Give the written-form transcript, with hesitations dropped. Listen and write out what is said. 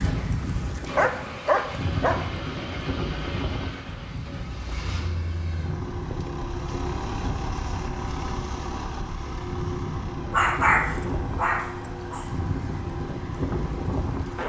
(no speech)